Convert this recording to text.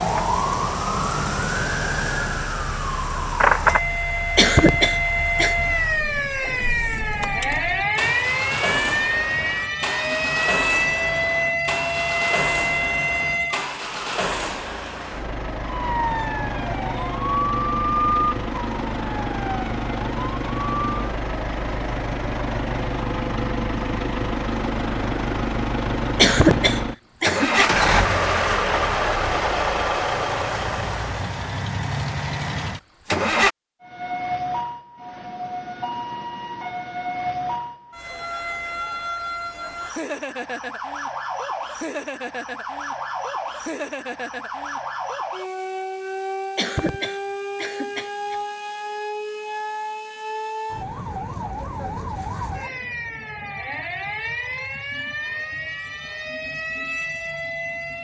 (no speech)